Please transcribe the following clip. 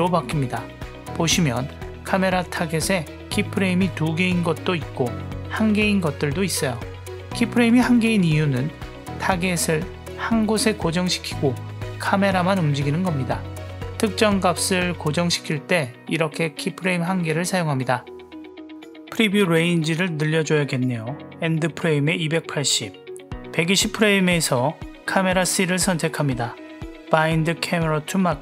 바뀝니다. 보시면 카메라 타겟에 키프레임이 2개인 것도 있고 1개인 것들도 있어요. 키프레임이 1개인 이유는 타겟을 한 곳에 고정시키고 카메라만 움직이는 겁니다. 특정 값을 고정시킬 때 이렇게 키프레임 1개를 사용합니다. 프리뷰 레인지를 늘려줘야겠네요. 엔드 프레임에 280, 120 프레임에서 카메라 C를 선택합니다. Bind Camera to Mark